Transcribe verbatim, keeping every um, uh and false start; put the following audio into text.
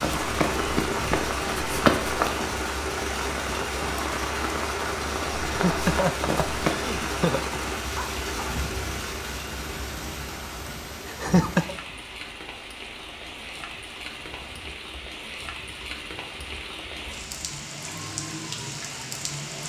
(no speech)